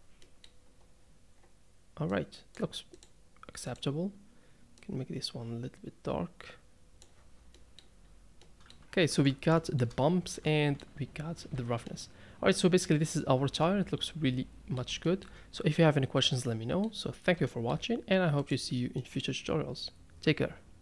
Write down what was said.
All right, looks acceptable. Can make this one a little bit dark. Okay, so we got the bumps and we got the roughness. All right, so basically this is our tire. It looks really much good. So if you have any questions, let me know. So thank you for watching, and I hope to see you in future tutorials. Take care.